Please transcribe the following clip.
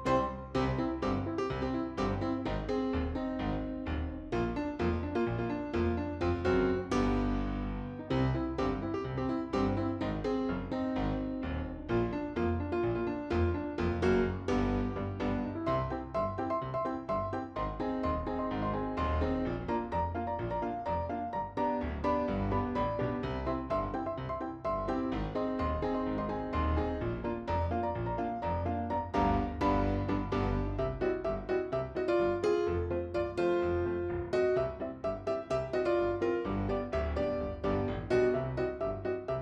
(no speech)